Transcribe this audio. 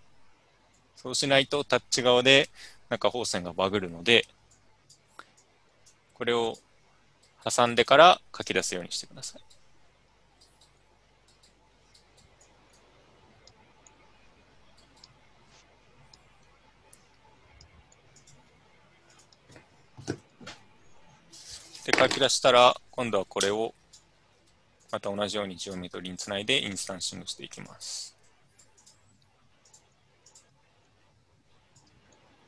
そうしないとタッチ側で中方線がバグるので、これを挟んでから書き出すようにしてください。で、書き出したら、今度はこれをまた同じようにジオメトリにつないでインスタンシングしていきます。